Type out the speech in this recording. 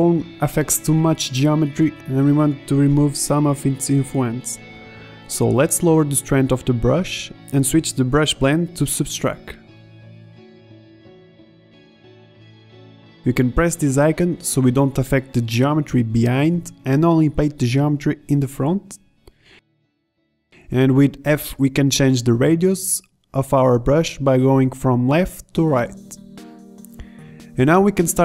affects too much geometry and we want to remove some of its influence. So let's lower the strength of the brush and switch the brush blend to Subtract. You can press this icon so we don't affect the geometry behind and only paint the geometry in the front. And with F we can change the radius of our brush by going from left to right. And now we can start